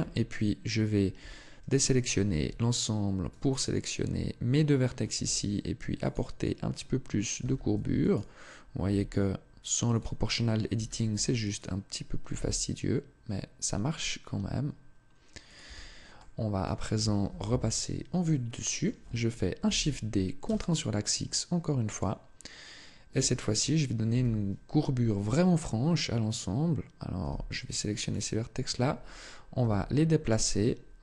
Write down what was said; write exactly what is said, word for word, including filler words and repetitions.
et puis je vais désélectionner l'ensemble pour sélectionner mes deux vertex ici et puis apporter un petit peu plus de courbure. Vous voyez que sans le proportional editing, c'est juste un petit peu plus fastidieux, mais ça marche quand même. On va à présent repasser en vue de dessus. Je fais un Shift D, Ctrl un sur l'axe X, encore une fois. Et cette fois-ci, je vais donner une courbure vraiment franche à l'ensemble. Alors, je vais sélectionner ces vertex-là. On va les déplacer.